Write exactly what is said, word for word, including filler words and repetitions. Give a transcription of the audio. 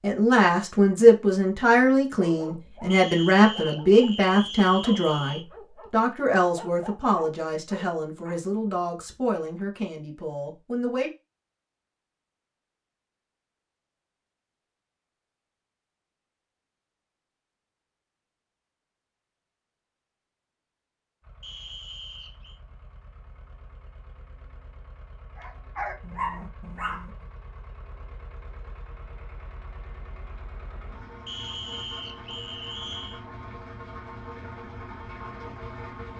At last, when Zip was entirely clean and had been wrapped in a big bath towel to dry, Doctor Ellsworth apologized to Helen for his little dog spoiling her candy pull. When the wait